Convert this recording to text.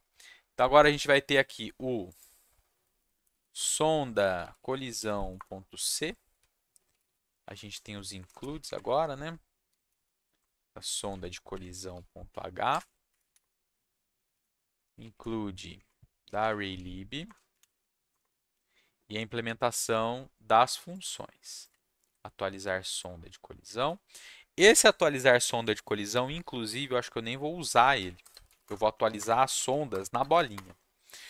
Então, agora a gente vai ter aqui o sonda colisão.c. A gente tem os includes agora, né? A sonda de colisão.h. Include da ArrayLib. E a implementação das funções. Atualizar sonda de colisão. Esse atualizar sonda de colisão, inclusive, eu acho que eu nem vou usar ele. Eu vou atualizar as sondas na bolinha.